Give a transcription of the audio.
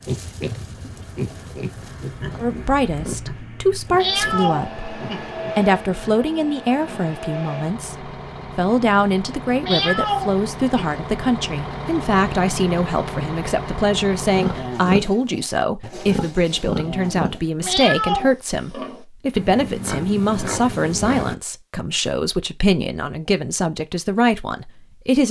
Or brightest, 2 sparks flew up, and after floating in the air for a few moments, fell down into the great river that flows through the heart of the country. In fact, I see no help for him except the pleasure of saying, "I told you so," if the bridge building turns out to be a mistake and hurts him. If it benefits him, he must suffer in silence. Come shows which opinion on a given subject is the right one. It is